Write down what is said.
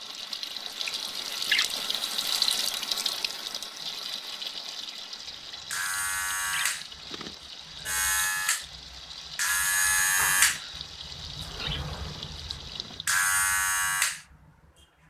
(no speech)